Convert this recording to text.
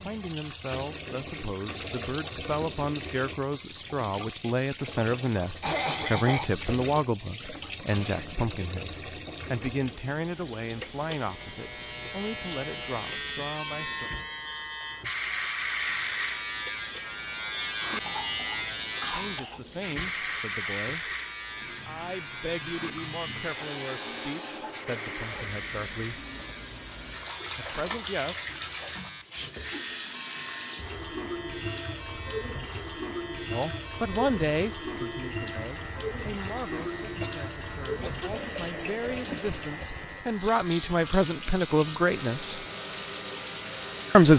Finding themselves thus opposed, the birds fell upon the Scarecrow's straw which lay at the center of the nest, covering Tip and the Woggle-Bug and Jack Pumpkinhead, and began tearing it away and flying off with it, only to let it drop straw by straw. "Oh, just the same," said the boy. "I beg you to be more careful in your speech," said the Pumpkinhead sharply. "At present, yes." "But one day," continued the Bug, "a marvelous circumstance occurred that altered my very existence and brought me to my present pinnacle of greatness."